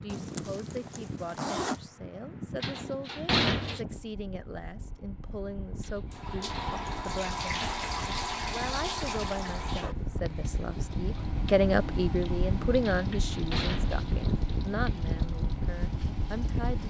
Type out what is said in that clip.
Do you suppose they keep vodka for sale?" said the soldier, succeeding at last in pulling the soaked boot off the blackened side. "Well, I shall go by myself," said Veslovsky, getting up eagerly and putting on his shoes and stockings. "Not manly of her. I'm tied to